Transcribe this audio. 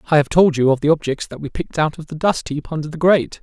I have told you of the objects that we picked out of the dust heap under the grate.